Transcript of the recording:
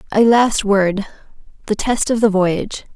A last word. The test of the voyage.